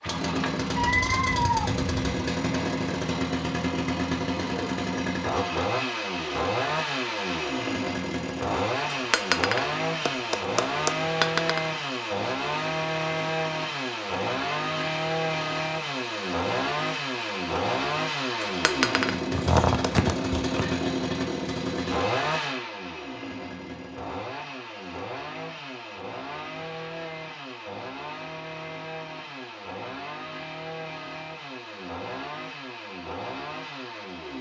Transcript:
(no speech)